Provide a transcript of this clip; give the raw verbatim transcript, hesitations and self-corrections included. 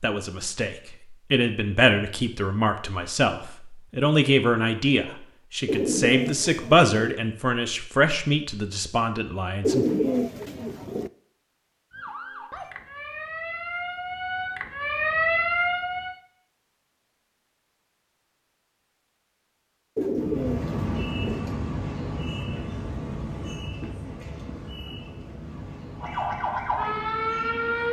That was a mistake. It had been better to keep the remark to myself. It only gave her an idea. She could save the sick buzzard and furnish fresh meat to the despondent lions.